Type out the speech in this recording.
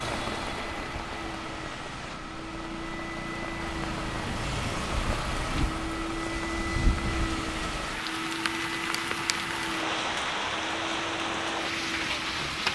(no speech)